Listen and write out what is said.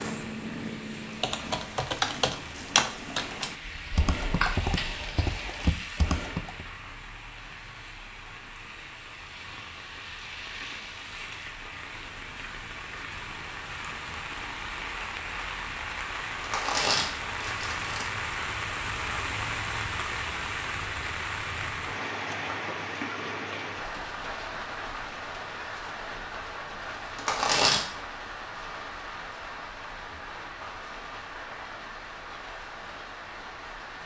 (no speech)